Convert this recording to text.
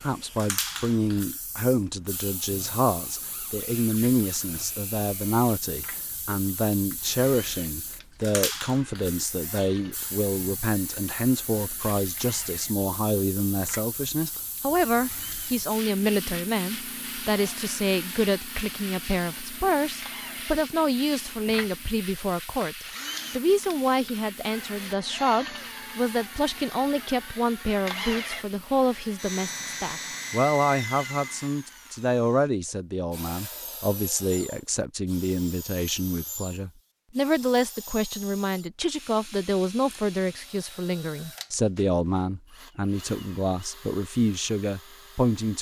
perhaps by bringing home to the judges' hearts the ignominiousness of their venality, and then cherishing the confidence that they will repent and henceforth prize justice more highly than their selfishness. However, he's only a military man, that is to say, good at clicking a pair of spurs, but of no use for laying a plea before a court. The reason why he had entered the shroud was that Plushkin only kept one pair of boots for the whole of his domestic staff. Well, I have had some today already, said the old man, obviously accepting the invitation with pleasure. Nevertheless, the question reminded Chichikov that there was no further excuse for lingering, said the old man, and he took the glass, but refused sugar, pointing